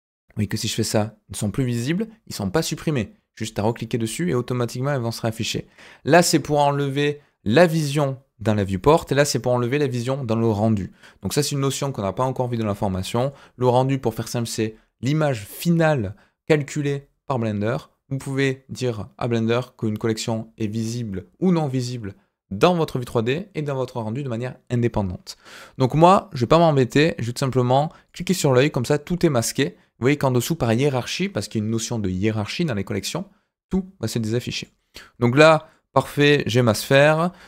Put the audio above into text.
Vous voyez que si je fais ça, ils ne sont plus visibles, ils ne sont pas supprimés. Juste à recliquer dessus et automatiquement, elles vont se réafficher. Là, c'est pour enlever la vision dans la viewport et là, c'est pour enlever la vision dans le rendu. Donc ça, c'est une notion qu'on n'a pas encore vue dans la formation. Le rendu, pour faire simple, c'est l'image finale calculée par Blender. Vous pouvez dire à Blender qu'une collection est visible ou non visible dans votre vue 3D et dans votre rendu de manière indépendante. Donc moi, je ne vais pas m'embêter, je vais tout simplement cliquer sur l'œil, comme ça tout est masqué. Vous voyez qu'en dessous, par hiérarchie, parce qu'il y a une notion de hiérarchie dans les collections, tout va se désafficher. Donc là, parfait, j'ai ma sphère.